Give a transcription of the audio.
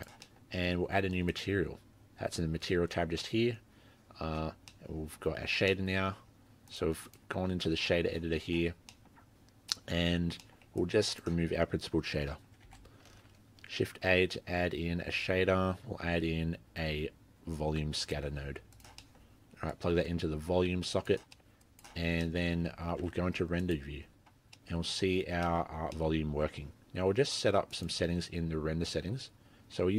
and we'll add a new material. That's in the material tab just here. We've got our shader now, so we've gone into the shader editor here, and we'll just remove our principled shader. Shift A to add in a shader. We'll add in a volume scatter node. Alright, plug that into the volume socket, and then we'll go into render view, and we'll see our volume working. Now we'll just set up some settings in the render settings. So we